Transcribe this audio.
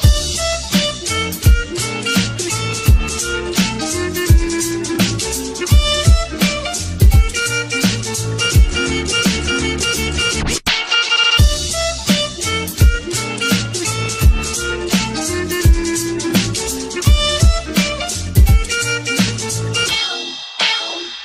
(no speech)